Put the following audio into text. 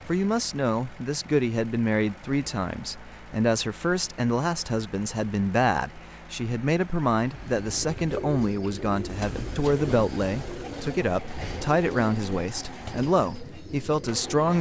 For you must know, this goody had been married 3 times, and as her first and last husbands had been bad, she had made up her mind that the second only was gone to heaven. To where the belt lay, took it up, tied it round his waist, and lo, he felt as strong